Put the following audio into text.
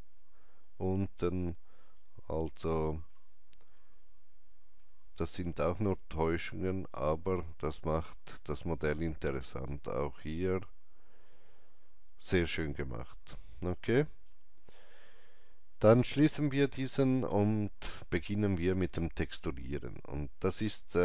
unten, also das sind auch nur Täuschungen, aber das macht das Modell interessant. Auch hier sehr schön gemacht. Okay. Dann schließen wir diesen und beginnen wir mit dem Texturieren. Und das ist